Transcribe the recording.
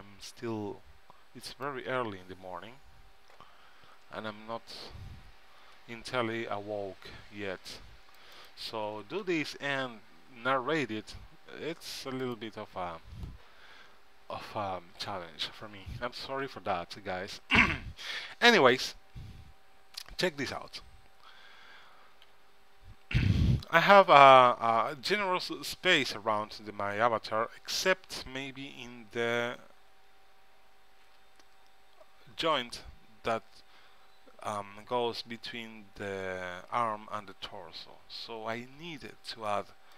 it's very early in the morning and I'm not entirely awoke yet, so do this and narrate it. It's a little bit of a challenge for me. I'm sorry for that, guys. Anyways, check this out. I have a generous space around my avatar, except maybe in the joint that goes between the arm and the torso. So I needed to add